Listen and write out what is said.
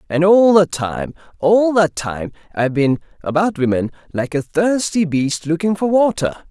And all that time, I've been about women like a thirsty beast looking for water.